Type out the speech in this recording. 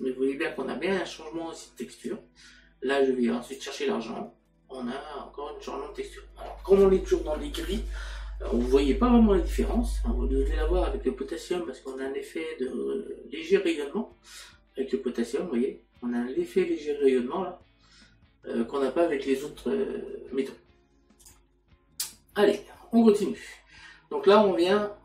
Mais vous voyez bien qu'on a bien un changement aussi de texture. Là, je vais ensuite chercher l'argent. On a encore un changement de texture. Alors, comme on est toujours dans les gris, vous ne voyez pas vraiment la différence. Vous devez la voir avec le potassium parce qu'on a un effet de léger rayonnement. Avec le potassium, vous voyez, on a un effet léger rayonnement là, qu'on n'a pas avec les autres métaux. Allez, on continue. Donc là, on vient